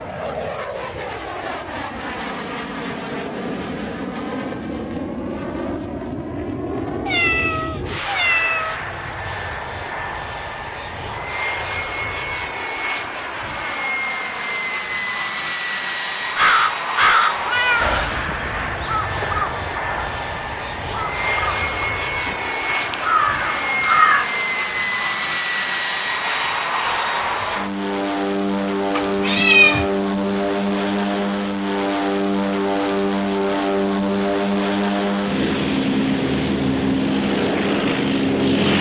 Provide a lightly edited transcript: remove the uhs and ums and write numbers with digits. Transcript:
(no speech)